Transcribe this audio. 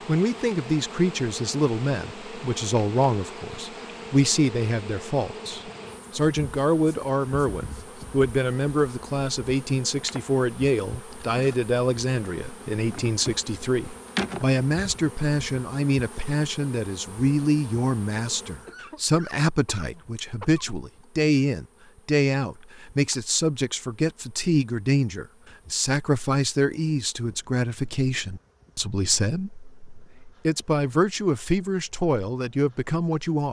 When we think of these creatures as little men, which is all wrong of course, we see they have their faults. Sergeant Garwood R. Merwin, who had been a member of the class of 1864 at Yale, died at Alexandria in 1863. By a master passion, I mean a passion that is really your master. Some appetite which habitually, day in, day out, makes its subjects forget fatigue or danger, and sacrifice their ease to its gratification. Possibly said? It's by virtue of feverish toil that you have become what you are.